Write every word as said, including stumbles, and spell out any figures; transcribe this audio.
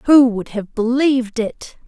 Who would have believed it?